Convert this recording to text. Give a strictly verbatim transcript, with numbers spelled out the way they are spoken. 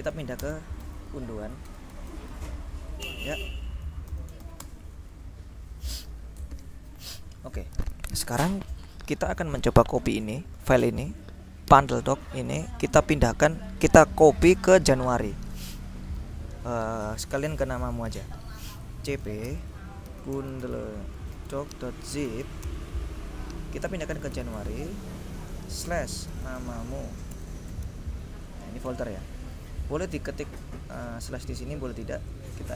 Kita pindah ke unduhan ya. Oke, sekarang kita akan mencoba copy ini, file ini, bundle doc ini, kita pindahkan, kita copy ke Januari. Uh, sekalian ke namamu aja, cp bundle doc.zip. Kita pindahkan ke Januari slash namamu. Nah, ini folder ya. Boleh diketik uh, slash di sini, boleh tidak. Kita